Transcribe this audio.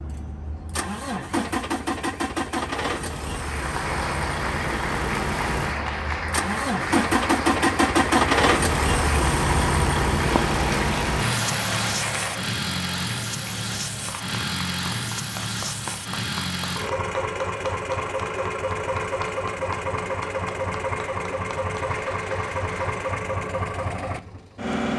(no speech)